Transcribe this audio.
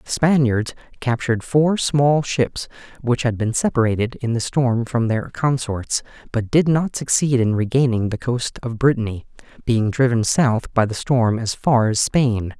The Spaniards captured 4 small ships which had been separated in the storm from their consorts, but did not succeed in regaining the coast of Brittany, being driven south by the storm as far as Spain.